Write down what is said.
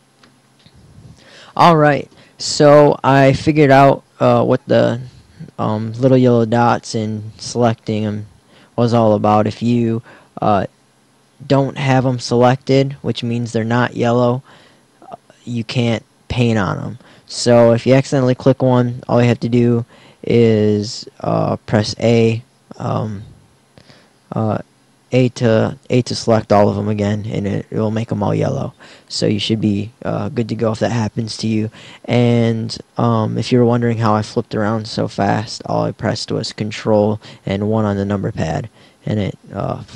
Alright, so I figured out what the little yellow dots and selecting them was all about. If you don't have them selected, which means they're not yellow, you can't paint on them. So if you accidentally click one, all you have to do is press A to select all of them again, and it will make them all yellow. So you should be good to go if that happens to you. And if you're wondering how I flipped around so fast, all I pressed was Control and 1 on the number pad, and it